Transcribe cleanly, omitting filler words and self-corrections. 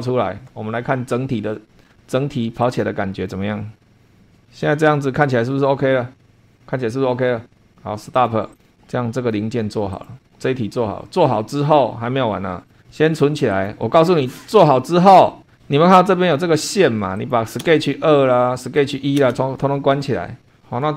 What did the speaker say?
出来，我们来看整体跑起来的感觉怎么样？现在这样子看起来是不是 OK 了？看起来是不是 OK 了？好 ，Stop， 这样这个零件做好了，这一题做好，做好之后还没有完呢，先存起来。我告诉你，做好之后，你们看到这边有这个线嘛？你把 Sketch 2啦、Sketch 1啦，通通关起来。好，那